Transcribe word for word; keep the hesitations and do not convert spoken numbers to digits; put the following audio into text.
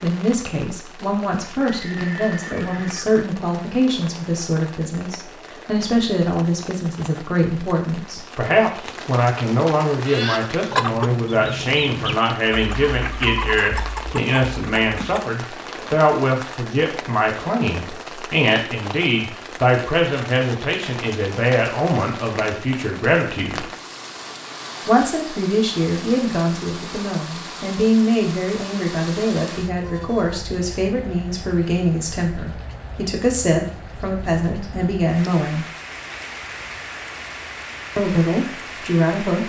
In this case, one wants first to be convinced that one has certain qualifications for this sort of business, and especially that all this business is of great importance. Perhaps when I can no longer give my testimony without shame for not having given it ere the innocent man suffered, thou wilt forget my claim, and, indeed, thy present hesitation is a bad omen of thy future gratitude. Once in a previous year he had gone to look at the gnome, and being made very angry by the bailiff, he had recourse to his favourite means for regaining his temper. He took a scythe from a peasant and began mowing. A little, drew out a hook,